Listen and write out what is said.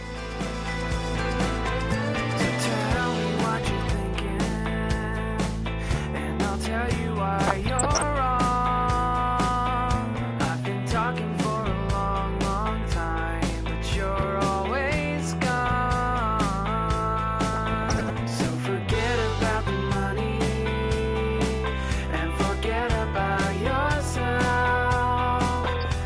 (no speech)